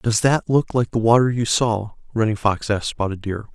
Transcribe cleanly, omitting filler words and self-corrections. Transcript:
Does that look like the water you saw? Running Fox asked Spotted Deer.